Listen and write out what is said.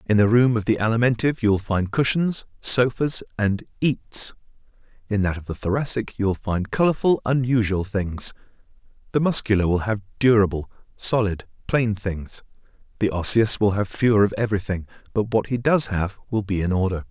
In the room of the Alimentive, you'll find cushions, sofas, and eats. In that of the Thoracic, you'll find colourful, unusual things. The Muscular will have durable, solid, plain things. The Osseous will have fewer of everything, but what he does have will be in order.